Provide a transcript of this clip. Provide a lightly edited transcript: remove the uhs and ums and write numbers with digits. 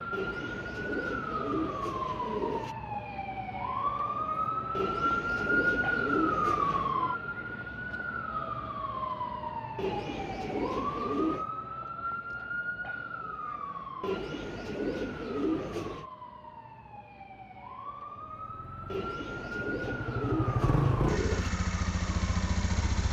(no speech)